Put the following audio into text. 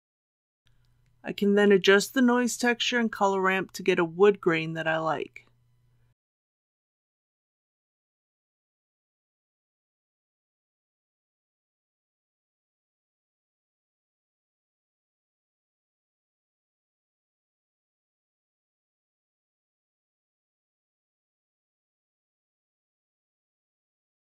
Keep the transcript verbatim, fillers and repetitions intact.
I can then adjust the noise texture and color ramp to get a wood grain that I like.